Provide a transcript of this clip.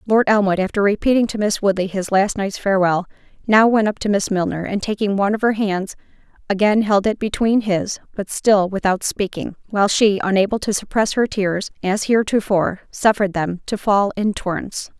Lord Elmwood, after repeating to Miss Woodley his last night's farewell, now went up to Miss Milner, and taking one of her hands, again held it between his, but still without speaking, while she, unable to suppress her tears, as heretofore, suffered them to fall in torrents.